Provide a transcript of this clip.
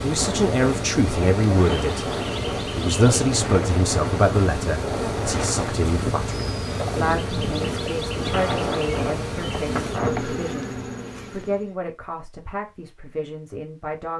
There was such an air of truth in every word of it. It was thus that he spoke to himself about the letter as he sucked in the battery. Forgetting what it cost to pack these provisions in by dog